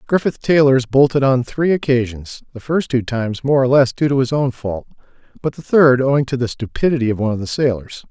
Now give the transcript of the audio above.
Griffith Taylor's bolted on 3 occasions, the first 2 times more or less due to his own fault, but the third owing to the stupidity of one of the sailors.